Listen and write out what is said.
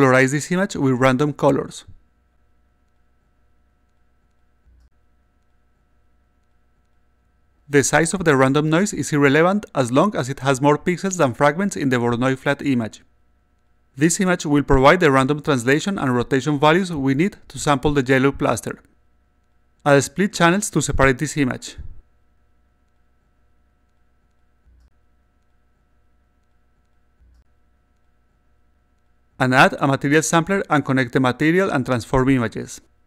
colorize this image with random colors. The size of the random noise is irrelevant as long as it has more pixels than fragments in the Voronoi flat image. This image will provide the random translation and rotation values we need to sample the yellow plaster. I'll split channels to separate this image. And add a material sampler and connect the material and transform images.